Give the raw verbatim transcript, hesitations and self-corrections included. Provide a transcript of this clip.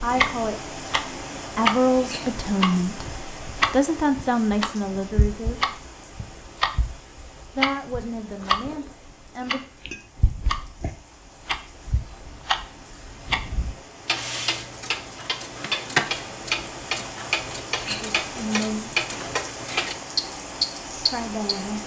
I call it Averil's Atonement. Doesn't that sound nice and alliterative? That wouldn't have been my man. And the try that.